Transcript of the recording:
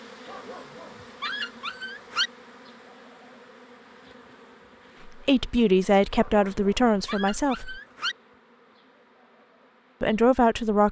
8 beauties I had kept out of the returns for myself, and drove out to the rock